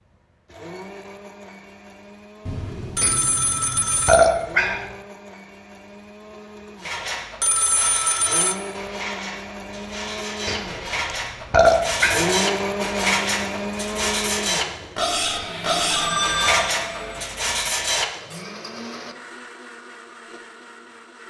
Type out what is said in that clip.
(no speech)